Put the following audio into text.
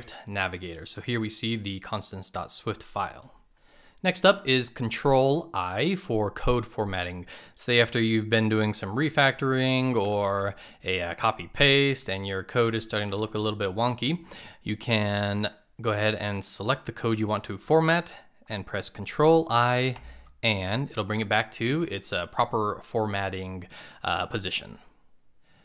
navigator. So here we see the constants.swift file. Next up is Control-I for code formatting. Say after you've been doing some refactoring or a copy-paste and your code is starting to look a little bit wonky, you can go ahead and select the code you want to format and press Control-I, and it'll bring it back to its proper formatting position.